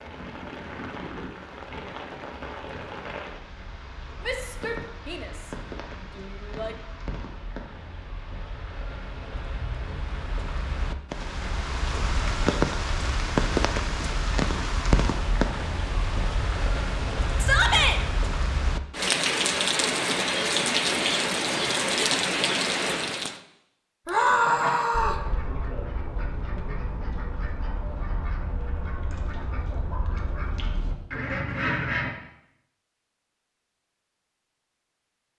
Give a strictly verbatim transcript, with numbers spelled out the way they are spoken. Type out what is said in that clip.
Mister Penis, do you like... Stop it!